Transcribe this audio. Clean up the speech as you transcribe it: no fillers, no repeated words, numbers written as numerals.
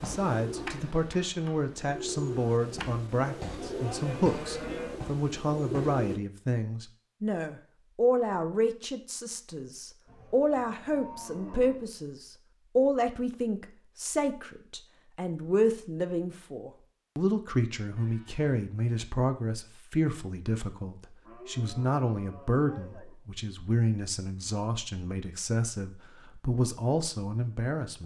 Besides, to the partition were attached some boards on brackets and some hooks, from which hung a variety of things. No, all our wretched sisters, all our hopes and purposes, all that we think sacred and worth living for. The little creature whom he carried made his progress fearfully difficult. She was not only a burden, which his weariness and exhaustion made excessive, but was also an embarrassment.